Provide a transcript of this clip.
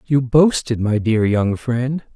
You boasted, my dear young friend.